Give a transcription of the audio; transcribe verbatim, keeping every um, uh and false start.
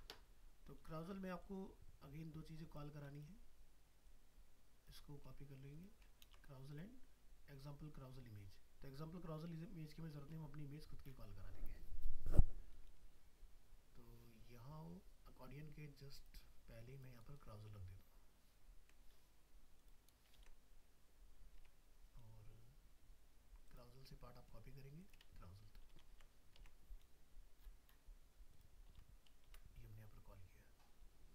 तो क्राउजल में आपको अगेन दो चीज़ें कॉल करानी है, इसको कॉपी कर लेंगे, carousel and example carousel image. तो एग्जाम्पल क्राउजल इमेज की हमें ज़रूरत नहीं, हम अपनी इमेज खुद की कॉल करा लेंगे। तो यहाँ अकॉर्डियन के जस्ट पहले ही मैं यहाँ पर क्राउजल रख देता हूँ और क्राउजल से पार्ट आप कॉपी करेंगे क्राउजल तक, ये हमने यहाँ पर कॉल किया।